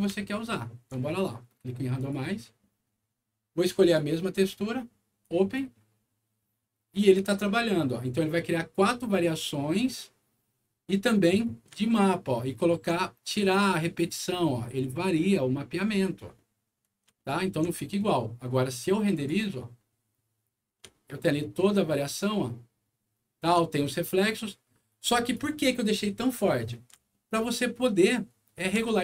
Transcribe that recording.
você quer usar. Então, bora lá. Clico em randomize. Vou escolher a mesma textura. Open. E ele está trabalhando. Ó. Então, ele vai criar 4 variações e também de mapa. Ó, e tirar a repetição. Ó. Ele varia o mapeamento. Ó. Tá? Então, não fica igual. Agora, se eu renderizo, ó, eu tenho ali toda a variação. Ó, tá? Eu tenho os reflexos. Só que por que eu deixei tão forte? Para você poder regular